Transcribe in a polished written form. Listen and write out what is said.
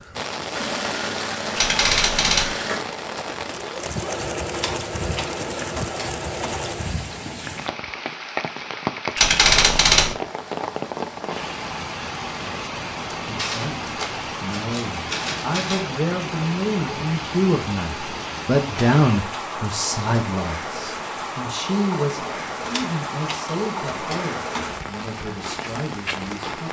Nay, I but veiled the moon in hue of night, let down her side lights, and she was even as safe at earth, one of her describers in these